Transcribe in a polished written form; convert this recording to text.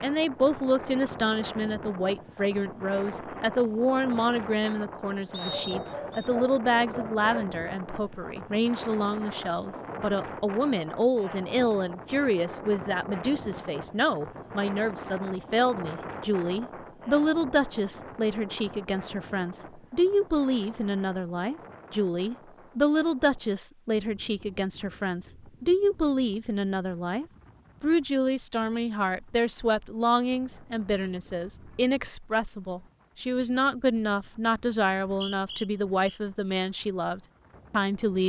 and they both looked in astonishment at the white fragrant rose, at the worn monogram in the corners of the sheets, at the little bags of lavender and potpourri ranged along the shelves. But a woman, old and ill and furious, with that Medusa's face, no! My nerves suddenly failed me. Julie." The little Duchess laid her cheek against her friend's. "Do you believe in another life?" "Julie." The little Duchess laid her cheek against her friend's. "Do you believe in another life?" Through Julie's stormy heart there swept longings and bitternesses, inexpressible. She was not good enough, not desirable enough to be the wife of the man she loved. "Time to leave.